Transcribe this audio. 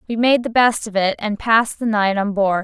We made the best of it and passed the night on board.